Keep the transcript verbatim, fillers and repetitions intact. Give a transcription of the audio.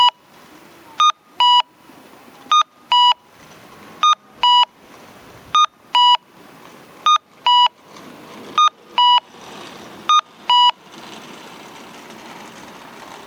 (no speech)